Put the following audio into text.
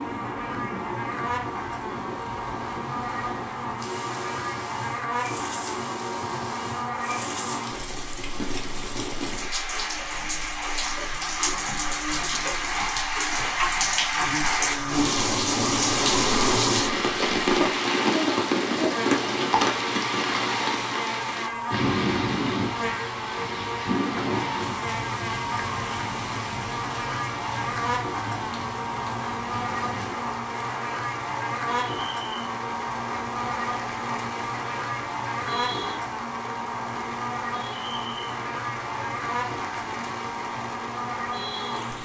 (no speech)